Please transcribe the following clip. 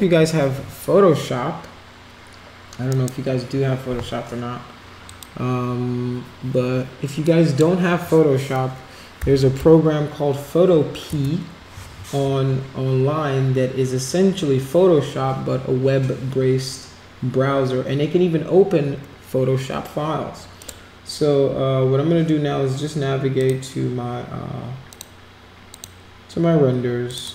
If you guys have Photoshop, I don't know if you guys do have Photoshop or not, but if you guys don't have Photoshop, there's a program called Photopea online that is essentially Photoshop but a web-based browser, and it can even open Photoshop files. So what I'm going to do now is just navigate to my renders.